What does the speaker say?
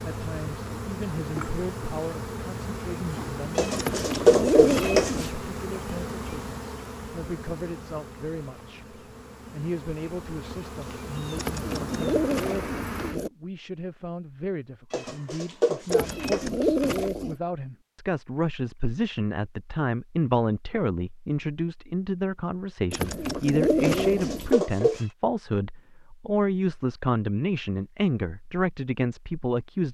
At times, even his impaired power of concentrating his memory on particular concentrations has recovered itself very much, and he has been able to assist us in making something that we should have found very difficult indeed, if not hopeless, without him. Discussed Rush's position at the time involuntarily introduced into their conversation either a shade of pretense and falsehood, or useless condemnation and anger directed against people accused